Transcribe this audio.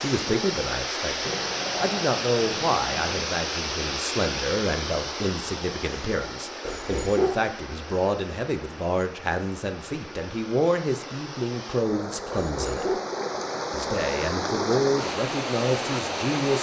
He was bigger than I expected. I do not know why I had imagined him slender and of insignificant appearance. In point of fact, he was broad and heavy, with large hands and feet, and he wore his evening clothes clumsily. Stay, and the world recognized his genius